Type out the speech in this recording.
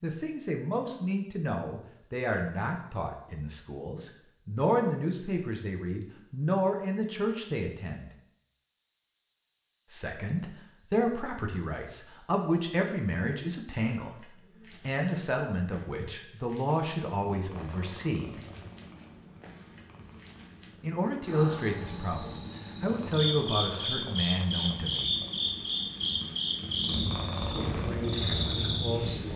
The things they most need to know they are not taught in the schools, nor in the newspapers they read, nor in the church they attend. Second, there are property rights, of which every marriage is a tangle, and the settlement of which the law should always oversee. In order to illustrate this problem, I will tell you about a certain man known to me. Great sleep wolves.